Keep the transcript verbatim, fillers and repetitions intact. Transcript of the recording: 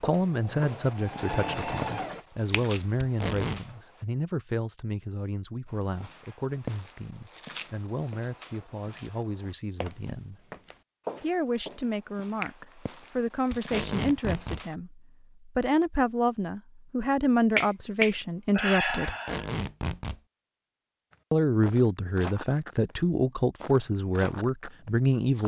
Solemn and sad subjects are touched upon, as well as merry and bright things, and he never fails to make his audience weep or laugh, according to his theme, and well merits the applause he always receives at the end. Pierre wished to make a remark, for the conversation interested him, but Anna Pavlovna, who had him under observation, interrupted. Revealed to her the fact that two occult forces were at work bringing evil